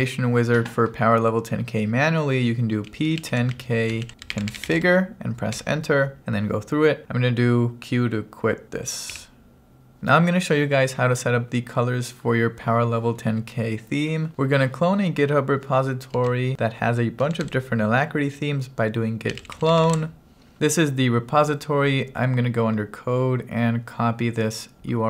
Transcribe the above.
Wizard for power level 10K manually, you can do P10K configure and press enter and then go through it. I'm going to do Q to quit this. Now I'm going to show you guys how to set up the colors for your power level 10K theme. We're going to clone a GitHub repository that has a bunch of different Alacritty themes by doing git clone. This is the repository. I'm going to go under code and copy this URL